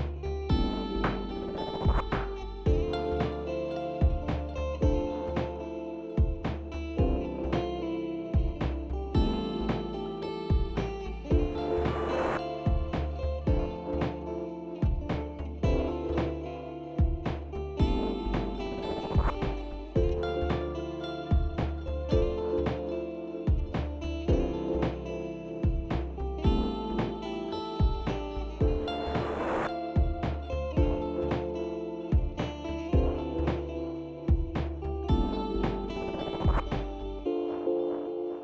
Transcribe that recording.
(no speech)